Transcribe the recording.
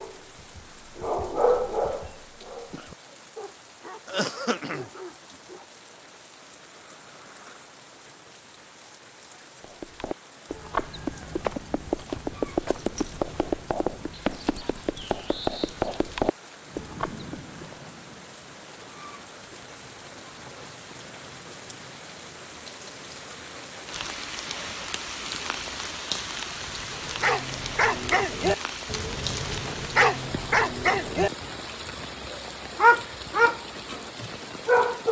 (no speech)